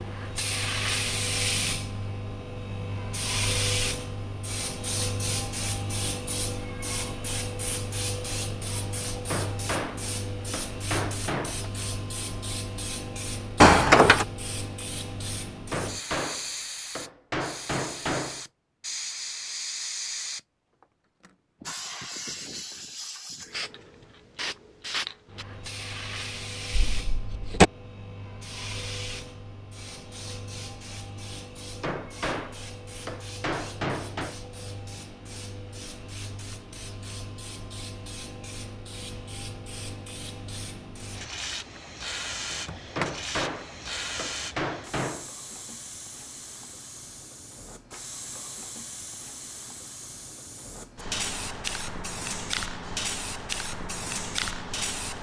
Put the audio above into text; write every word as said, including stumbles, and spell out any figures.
(no speech)